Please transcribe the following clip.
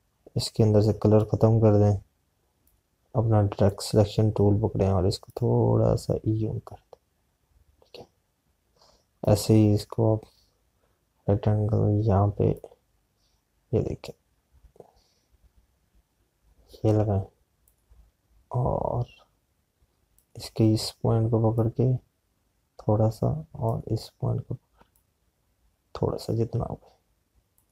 इसके अंदर से कलर ख़त्म कर दें, अपना डायरेक्ट सिलेक्शन टूल पकड़ें और इसको थोड़ा सा यूं कर दें। ठीक है, ऐसे ही इसको आप रेक्टेंगल यहाँ पे ये देखें, ये लगाएं और इसके इस पॉइंट को पकड़ के थोड़ा सा और इस पॉइंट को थोड़ा सा जितना हो